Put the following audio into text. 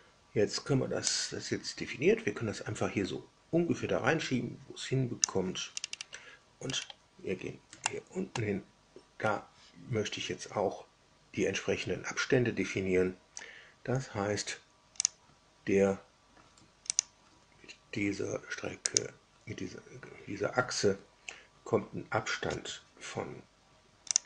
Jetzt können wir das ist jetzt definiert. Wir können das einfach hier so ungefähr da reinschieben, wo es hinbekommt. Und wir gehen hier unten hin. Da möchte ich jetzt auch die entsprechenden Abstände definieren. Das heißt, der mit dieser Strecke, mit dieser Achse kommt ein Abstand von